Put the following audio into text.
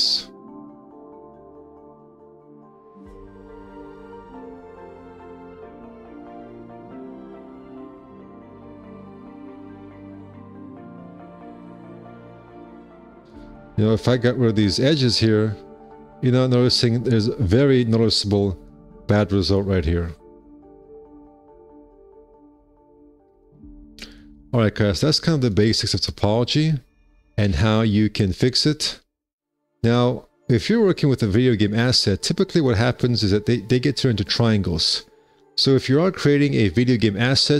You know, if I got rid of these edges here, you're not noticing there's a very noticeable bad result right here. Alright guys, that's kind of the basics of topology and how you can fix it. Now, if you're working with a video game asset, typically what happens is that they get turned into triangles. So if you are creating a video game asset,